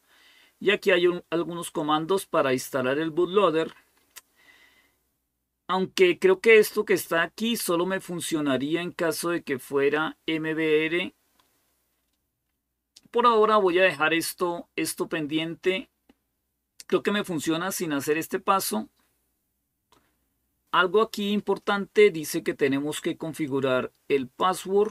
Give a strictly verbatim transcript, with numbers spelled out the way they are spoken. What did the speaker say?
Y aquí hay un, algunos comandos para instalar el bootloader. Aunque creo que esto que está aquí solo me funcionaría en caso de que fuera M B R. Por ahora voy a dejar esto, esto pendiente. Creo que me funciona sin hacer este paso. Algo aquí importante dice que tenemos que configurar el password.